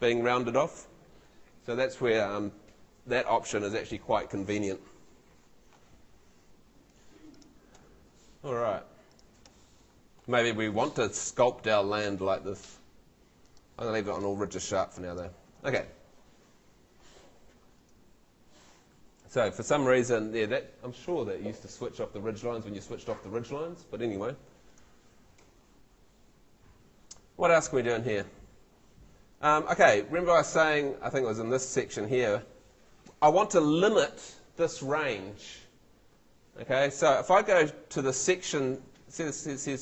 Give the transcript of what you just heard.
being rounded off. So that's where that option is actually quite convenient. All right. Maybe we want to sculpt our land like this. I'm going to leave it on all ridges sharp for now, though. Okay. So for some reason, yeah, I'm sure that used to switch off the ridge lines when you switched off the ridge lines. But anyway. What else can we do in here? Okay, remember I was saying, I think it was in this section here, I want to limit this range. Okay, so if I go to the section, see